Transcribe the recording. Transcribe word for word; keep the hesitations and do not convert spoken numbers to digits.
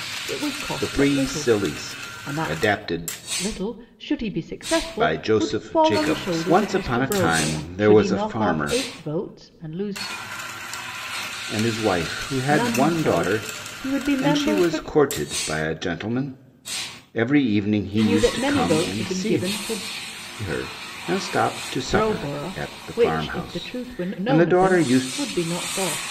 It would cost The Three little. Sillies, adapted little, should he be successful, by Joseph Jacobs. Once upon a time, there was a farmer votes and, lose and his wife, who had None one daughter, and she was courted by a gentleman. Every evening he used to come and see her, and stop to supper at the farmhouse. And the daughter used